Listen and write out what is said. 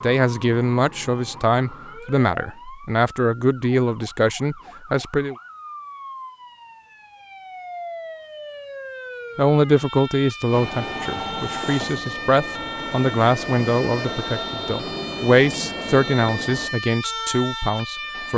They has given much of his time to the matter, and after a good deal of discussion has pretty... The only difficulty is the low temperature, which freezes his breath on the glass window of the protected dome. Weighs 13 ounces against 2 pounds